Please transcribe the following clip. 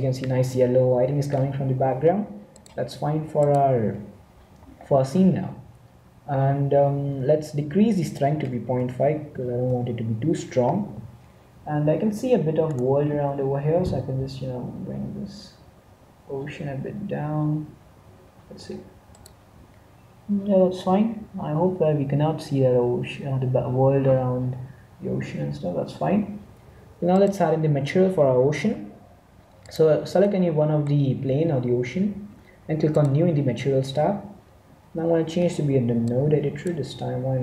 You can see nice yellow lighting is coming from the background. That's fine for our scene now. And let's decrease the strength to be 0.5 because I don't want it to be too strong. And I can see a bit of world around over here, so I can just bring this ocean a bit down. Let's see. Yeah, that's fine. I hope that we cannot see that ocean, the world around the ocean and stuff. That's fine. Now let's add in the material for our ocean. So select any one of the plane or the ocean and click on new in the materials tab. Now I'm going to change to be in the node editor this time. Why not?